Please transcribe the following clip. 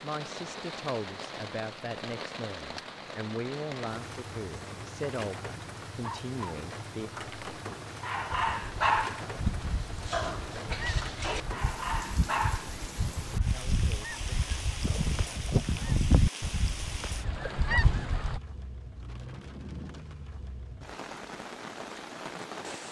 My sister told us about that next morning, and we all laughed at her, said Olga, continuing the